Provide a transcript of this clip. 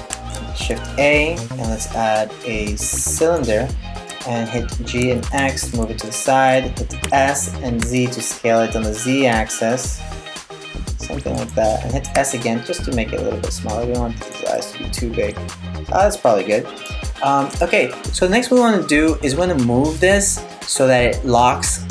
Shift A, and let's add a cylinder, and hit G and X to move it to the side, hit S and Z to scale it on the Z axis, something like that, and hit S again just to make it a little bit smaller. We don't want these eyes to be too big. That's probably good. Okay, so the next we want to do is we want to move this so that it locks